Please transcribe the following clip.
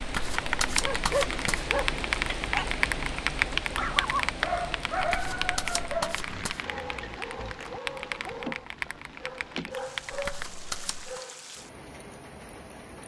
(no speech)